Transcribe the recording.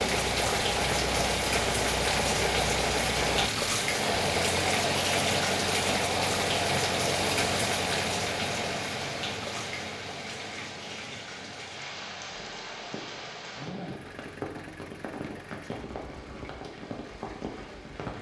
(no speech)